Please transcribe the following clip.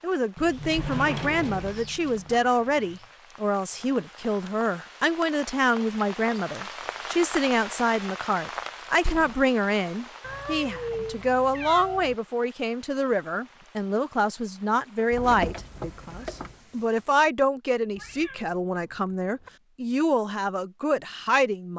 It was a good thing for my grandmother that she was dead already, or else he would have killed her. I'm going to the town with my grandmother. She is sitting outside in the cart. I cannot bring her in." He had to go a long way before he came to the river, and Little Claus was not very light. Big Claus, "But if I don't get any sea cattle when I come there, you will have a good hiding,